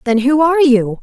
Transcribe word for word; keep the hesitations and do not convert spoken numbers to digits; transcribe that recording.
Then who are you?